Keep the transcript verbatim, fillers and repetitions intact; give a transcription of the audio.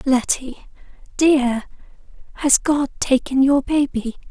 Letty, dear, has God taken your baby?